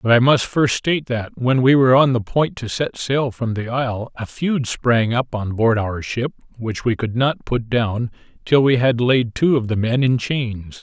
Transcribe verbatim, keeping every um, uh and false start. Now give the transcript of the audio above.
But I must first state that, when we were on the point to set sail from the isle, a feud sprang up on board our ship, which we could not put down till we had laid two of the men in chains.